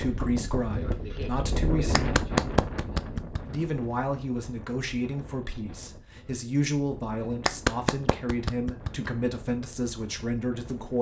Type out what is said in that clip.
to prescribe, not to receive. And even while he was negotiating for peace, his usual violence often carried him to commit offenses which rendered the